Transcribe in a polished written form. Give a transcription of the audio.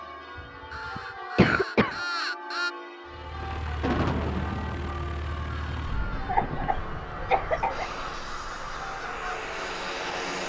(no speech)